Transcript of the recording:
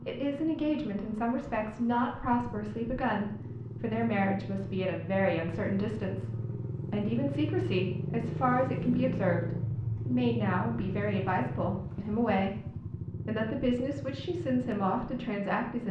It is an engagement in some respects not prosperously begun, for their marriage must be at a very uncertain distance, and even secrecy, as far as it can be observed, may now be very advisable. Put him away, and that the business which she sends him off to transact is